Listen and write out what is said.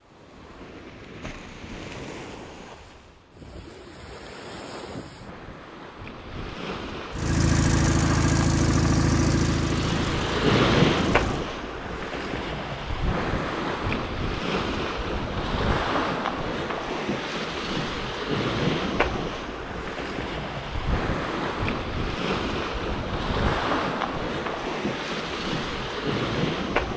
(no speech)